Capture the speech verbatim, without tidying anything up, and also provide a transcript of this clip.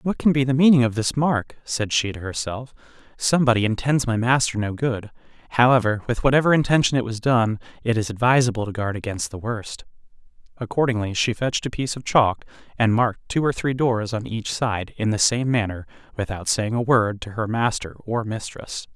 "What can be the meaning of this mark?" said she to herself. "Somebody intends my master no good. However, with whatever intention it was done, it is advisable to guard against the worst." Accordingly, she fetched a piece of chalk, and marked two or three doors on each side in the same manner, without saying a word to her master or mistress.